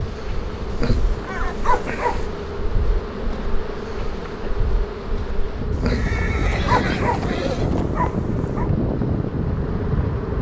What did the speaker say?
(no speech)